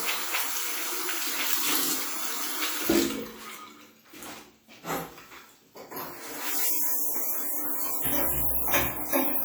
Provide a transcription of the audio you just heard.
(no speech)